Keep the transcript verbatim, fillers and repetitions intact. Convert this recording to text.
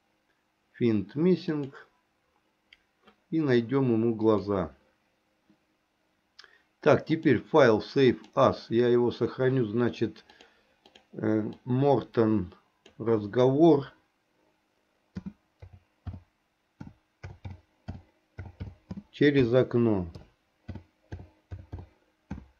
find missing и найдем ему глаза. Так, теперь файл save as. Я его сохраню, значит, Мортон разговор. Через окно.